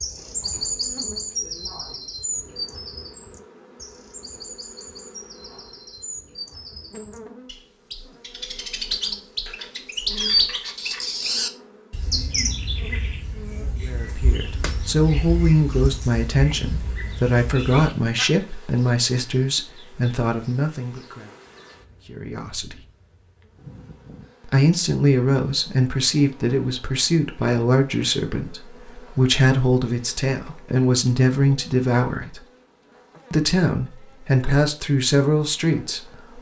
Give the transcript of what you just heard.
Where appeared, so wholly engrossed my attention that I forgot my ship and my sisters, and thought of nothing but curiosity. I instantly arose, and perceived that it was pursued by a larger serpent, which had hold of its tail, and was endeavouring to devour it. The town had passed through several streets,